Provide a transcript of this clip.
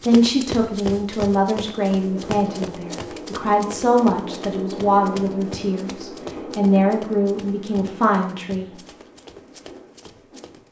Then she took me into her mother's grave and planted it there, and cried so much that it was watered with her tears, and there it grew and became a fine tree.